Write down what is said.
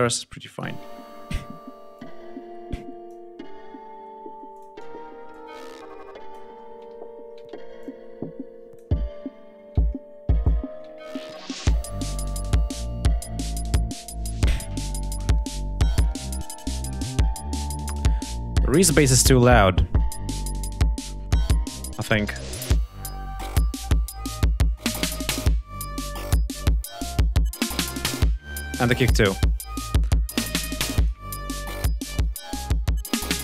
is pretty fine. Reason base is too loud, I think. And the kick too.